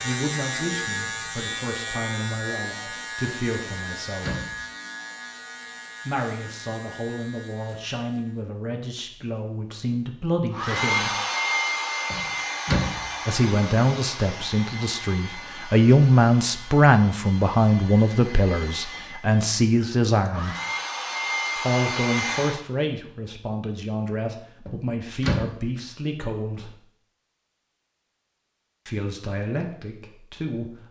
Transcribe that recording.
You would not leave me, for the first time in my life, to feel for myself. Marius saw the hole in the wall shining with a reddish glow which seemed bloody to him. As he went down the steps into the street, a young man sprang from behind one of the pillars and seized his arm. "All's going first rate," responded Jondrette, "but my feet are beastly cold." Feels dialectic, too,